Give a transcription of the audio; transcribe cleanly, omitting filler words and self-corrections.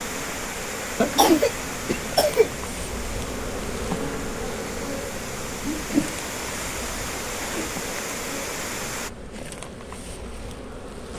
(no speech)